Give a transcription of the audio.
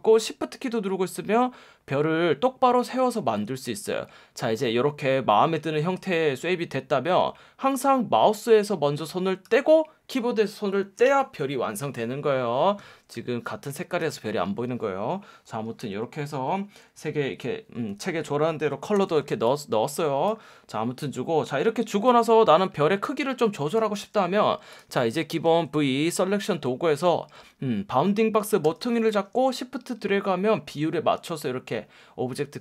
Shift 키도 누르고 있으면 별을 똑바로 세워서 만들 수 있어요. 자, 이제 이렇게 마음에 드는 형태의 쉐입이 됐다면 항상 마우스에서 먼저 손을 떼고 키보드에서 손을 떼야 별이 완성되는 거예요. 지금 같은 색깔이라서 별이 안 보이는 거예요. 자, 아무튼 이렇게 해서 세 개 이렇게 책에 조라는 대로 컬러도 이렇게 넣었어요. 자, 아무튼 주고, 자, 이렇게 주고 나서 나는 별의 크기를 좀 조절하고 싶다 하면, 자, 이제 기본 V 셀렉션 도구에서 바운딩 박스 모퉁이를 잡고 Shift 드래그 하면 비율에 맞춰서 이렇게 오브젝트